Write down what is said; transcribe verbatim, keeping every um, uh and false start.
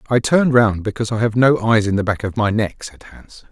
I turned round because I have no eyes in the back of my neck, said Hans.